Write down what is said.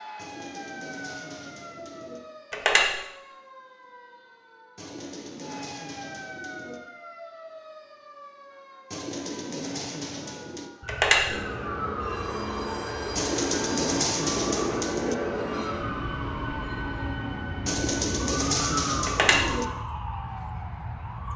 (no speech)